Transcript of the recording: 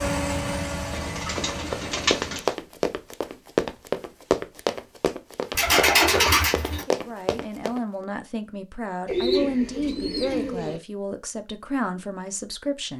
Right, and Ellen will not think me proud. I will indeed be very glad if you will accept a crown for my subscription.